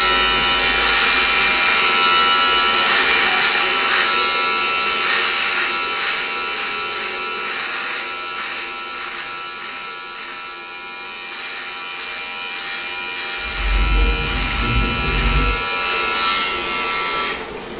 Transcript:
(no speech)